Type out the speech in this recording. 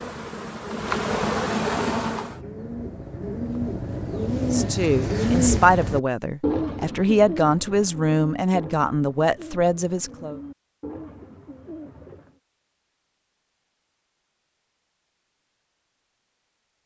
Too, in spite of the weather, after he had gone to his room and had gotten the wet threads of his clothes.